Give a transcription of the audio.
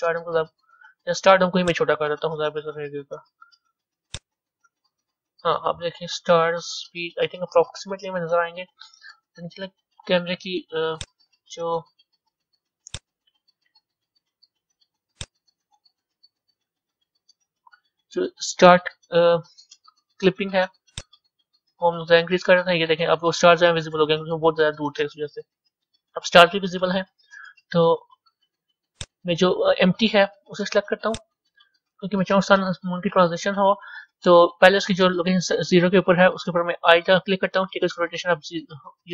Stardom को ही मैं छोटा कर देता हूँ का। हाँ आप देखिए स्टार्स भी आई थिंक अप्रोक्सीमेटली में नजर आएंगे। कैमरे की जो स्टार्ट क्लिपिंग है वो हम इंक्रीज कर रहे हैं। ये देखें अब वो स्टार्स हैं विजिबल हो गए क्योंकि बहुत ज़्यादा दूर थे इस वजह से। अब स्टार्स भी विजिबल है तो मैं जो एम्प्टी है उसे सिलेक्ट करता हूँ क्योंकि मैं चाहूँ सन मून की ट्रांजिशन हो। तो पहले उसकी जो लोकेशन 0 के ऊपर है उसके ऊपर मैं आई का क्लिक करता हूँ। ठीक है, उसको रोटेशन आप